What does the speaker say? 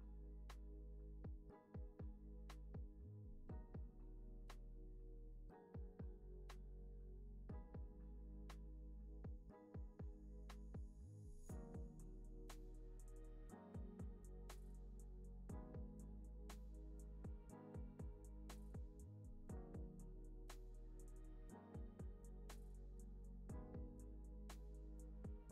(no speech)